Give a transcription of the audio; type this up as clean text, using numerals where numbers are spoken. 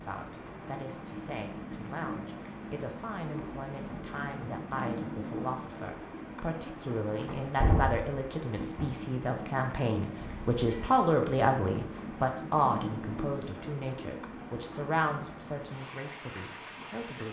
about, that is to say, to lounge, is a fine employment of time in the eyes of the philosopher, particularly in that rather illegitimate species of campaign, which is tolerably ugly, but odd and composed of two natures, which surrounds certain great cities, notably